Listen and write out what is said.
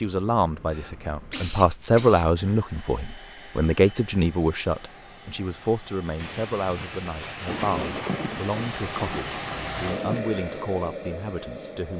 She was alarmed by this account and passed several hours in looking for him, when the gates of Geneva were shut, and she was forced to remain several hours of the night in a barn belonging to a cottage, being unwilling to call up the inhabitants, to whom